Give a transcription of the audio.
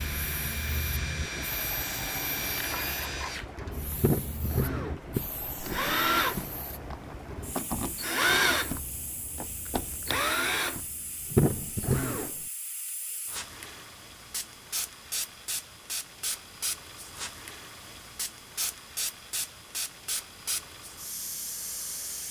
(no speech)